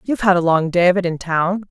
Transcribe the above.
You've had a long day of it in town.